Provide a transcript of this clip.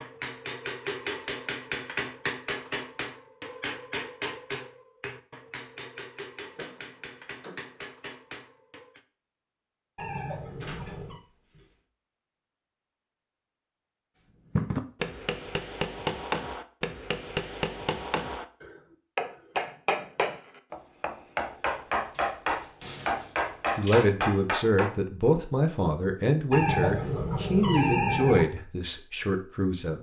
Delighted to observe that both my father and Winter keenly enjoyed this short cruise out.